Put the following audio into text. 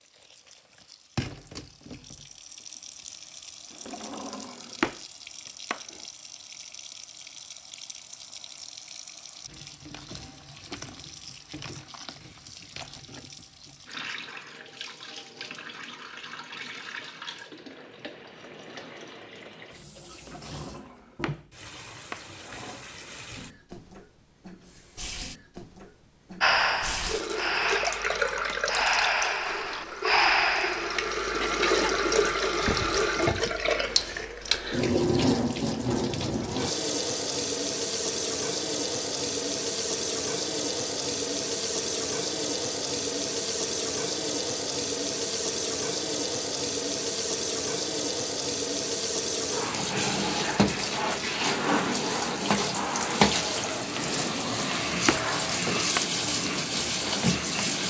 (no speech)